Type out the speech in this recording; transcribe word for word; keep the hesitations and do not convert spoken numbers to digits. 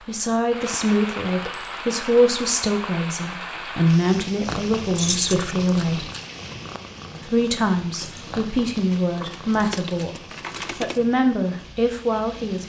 Beside the smooth lake his horse was still grazing, and mounting it they were borne swiftly away. Three times, repeating the word "Matabor," but remember, if while he is